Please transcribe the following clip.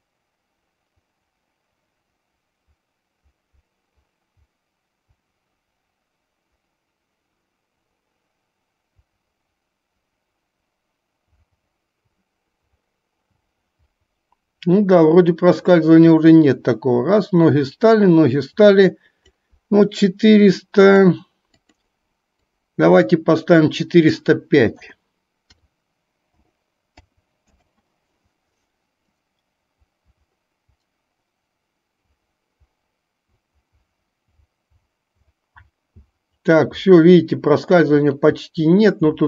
Ну да, вроде проскальзывания уже нет такого. Раз, ноги стали. Ну, 400. Давайте поставим 405. Так, все, видите, проскальзывания почти нет. Но тут